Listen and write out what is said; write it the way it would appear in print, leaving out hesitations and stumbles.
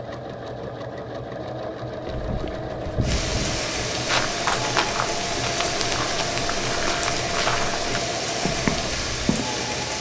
(no speech)